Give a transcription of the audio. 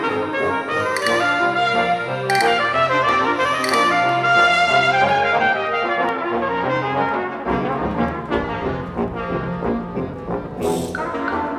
(no speech)